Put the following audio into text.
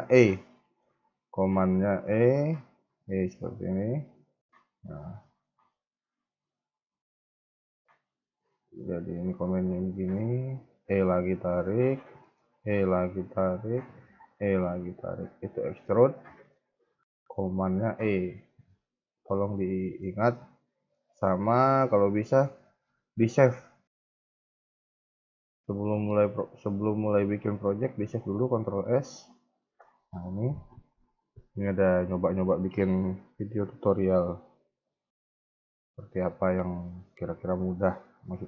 E, komannya E seperti ini. Nah, jadi ini komennya begini, E lagi tarik, E lagi tarik, E lagi tarik, itu extrude, komannya E. Tolong diingat, sama kalau bisa di save sebelum mulai bikin project, di save dulu, Ctrl S. Nah, ini ada nyoba bikin video tutorial seperti apa yang kira-kira mudah.